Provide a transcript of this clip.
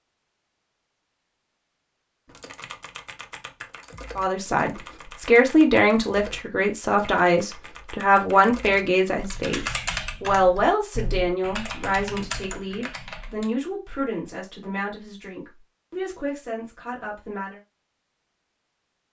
Father sighed, scarcely daring to lift her great soft eyes to have one fair gaze at his face. "Well, well," said Daniel, rising to take leave, with unusual prudence as to the amount of his drink. Sylvia's quick sense caught up the matter.